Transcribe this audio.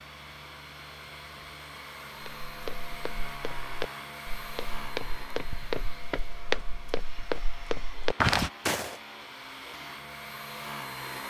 (no speech)